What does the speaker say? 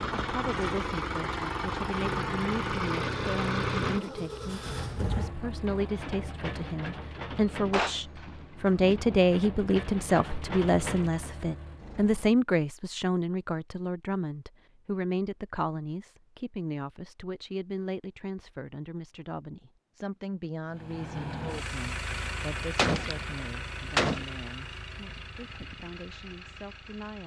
I probably listened for a time, which had enabled the need for me to go on with an undertaking which was personally distasteful to him, and for which, from day to day, he believed himself to be less and less fit. And the same grace was shown in regard to Lord Drummond, who remained at the colonies, keeping the office to which he had been lately transferred under Mr. Daubeny. Something beyond reason told him that this was certainly a young man whose frequent foundation in self-denial